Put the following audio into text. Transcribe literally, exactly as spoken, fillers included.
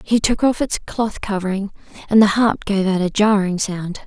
He took off its cloth covering, and the harp gave out a jarring sound.